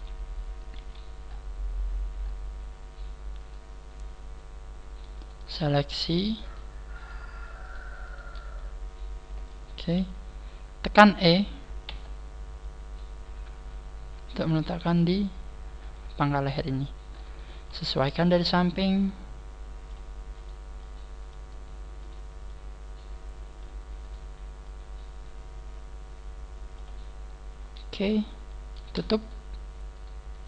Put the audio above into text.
Seleksi. Oke. Tekan E untuk meletakkan di pangkal leher ini. Sesuaikan dari samping. Oke, tutup.